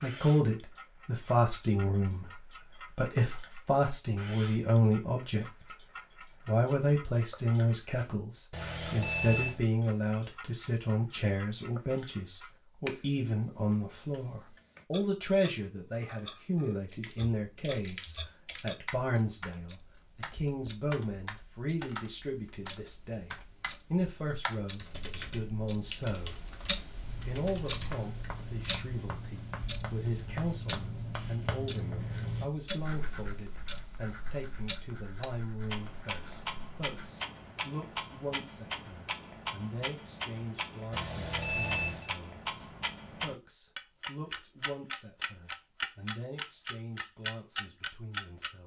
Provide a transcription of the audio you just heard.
I called it the fasting room. But if fasting were the only object, why were they placed in those kettles, instead of being allowed to sit on chairs or benches, or even on the floor? All the treasure that they had accumulated in their caves at Barnesdale the king's bowmen freely distributed this day. In the first row stood Monceux, in all the pomp of his shrievalty, with his councilmen and aldermen. I was blindfolded and taken to the lime room first. Folks looked once at her, and then exchanged glances between themselves. Folks looked once at her, and then exchanged glances between themselves.